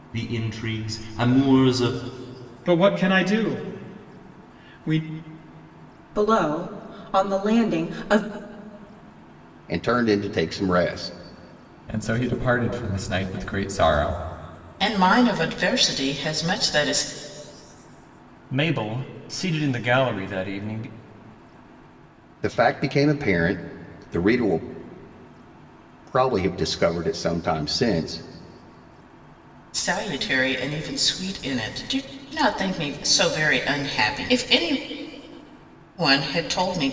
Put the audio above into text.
The intrigues, amours of... But what can I do? Below, on the landing of... And turned in to take some rest. And so he departed from this night with great sorrow. And mine of adversity has much that is... Mabel, seated in the gallery that evening... The fact became apparent. The reader will probably have discovered it sometime since. Salutary and even sweet in it. Do not think me so very unhappy. If anyone had told me